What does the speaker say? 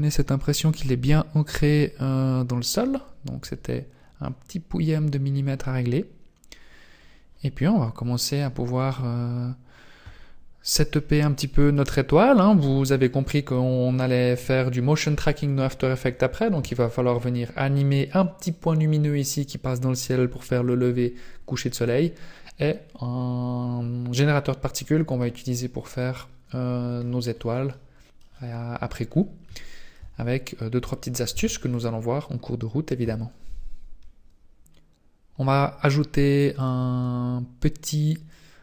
Cette impression qu'il est bien ancré dans le sol, donc c'était un petit pouillème de millimètres à régler. Et puis on va commencer à pouvoir setuper un petit peu notre étoile. Vous avez compris qu'on allait faire du motion tracking dans After Effects après, donc il va falloir venir animer un petit point lumineux ici qui passe dans le ciel pour faire le lever coucher de soleil, et un générateur de particules qu'on va utiliser pour faire nos étoiles après coup, avec 2-3 petites astuces que nous allons voir en cours de route évidemment. On va ajouter un petit